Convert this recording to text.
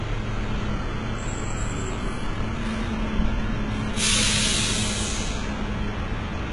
(no speech)